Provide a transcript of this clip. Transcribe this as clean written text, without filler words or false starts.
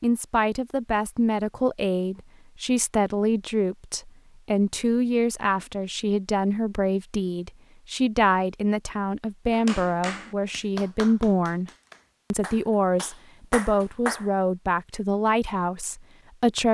In spite of the best medical aid, she steadily drooped, and 2 years after she had done her brave deed, she died in the town of Bamborough, where she had been born. At the oars, the boat was rowed back to the lighthouse. A